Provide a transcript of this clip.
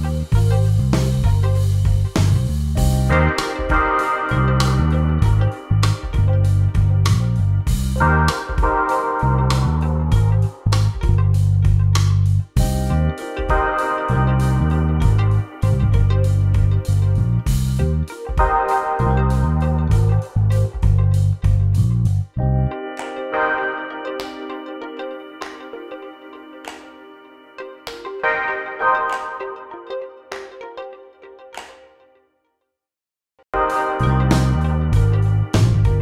(no speech)